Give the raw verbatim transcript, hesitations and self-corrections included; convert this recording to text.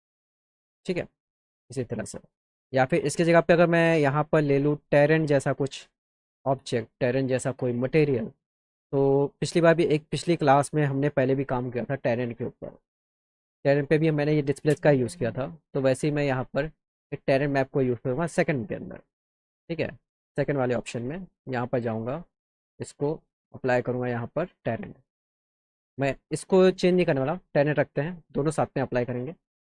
ठीक है, इसी तरह से। या फिर इसकी जगह पे अगर मैं यहाँ पर ले लूँ टेरेन जैसा कुछ ऑब्जेक्ट, टेरेन जैसा कोई मटेरियल, तो पिछली बार भी एक पिछली क्लास में हमने पहले भी काम किया था टेरेन के ऊपर, टेरेन पे भी मैंने ये डिस्प्ले का यूज़ किया था। तो वैसे ही मैं यहाँ पर एक टेरेन मैप को यूज़ करूँगा सेकंड के अंदर। ठीक है, सेकंड वाले ऑप्शन में यहाँ पर जाऊँगा, इसको अप्लाई करूँगा यहाँ पर टेरेन। मैं इसको चेंज नहीं करने वाला, टेरेन रखते हैं, दोनों साथ में अप्लाई करेंगे।